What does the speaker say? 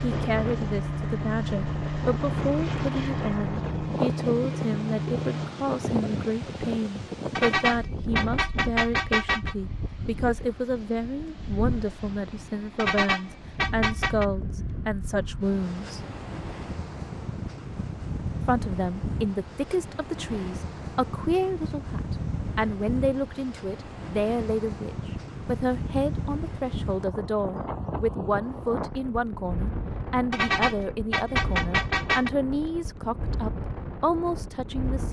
He carried this to the badger, but before putting it on, he told him that it would cause him great pain, but that he must bear it patiently, because it was a very wonderful medicine for burns and scalds and such wounds. In front of them, in the thickest of the trees, a queer little hut, and when they looked into it, there lay the witch, with her head on the threshold of the door, with one foot in one corner, and the other in the other corner, and her knees cocked up, almost touching the